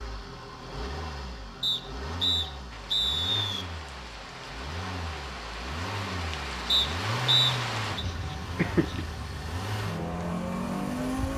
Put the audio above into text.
(no speech)